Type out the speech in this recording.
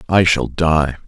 I shall die.